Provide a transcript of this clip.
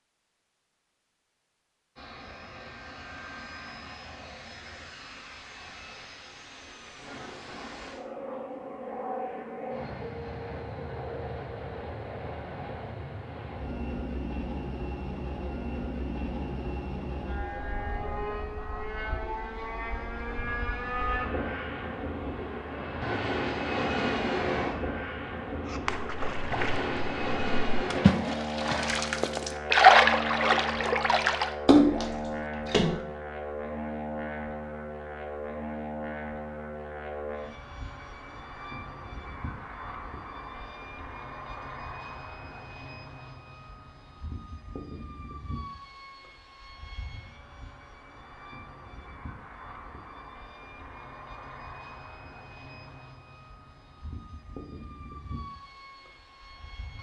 (no speech)